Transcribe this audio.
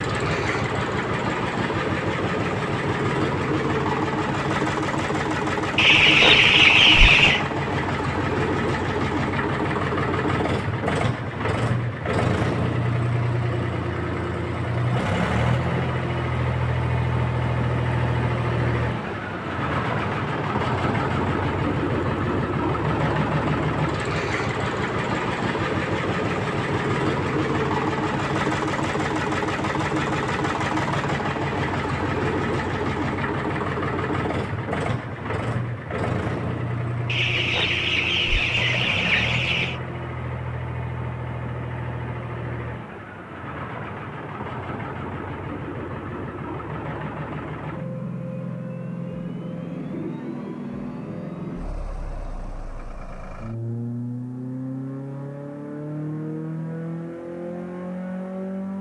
(no speech)